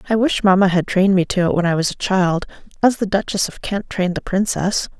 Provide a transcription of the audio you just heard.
I wish Mama had trained me to it when I was a child, as the Duchess of Kent trained the princess.